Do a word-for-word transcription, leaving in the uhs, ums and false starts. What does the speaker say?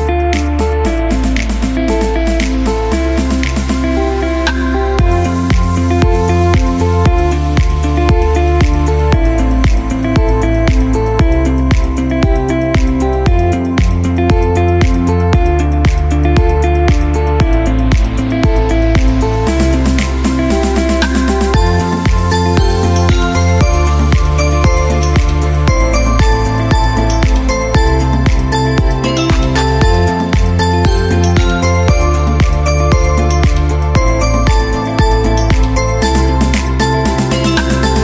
(no speech)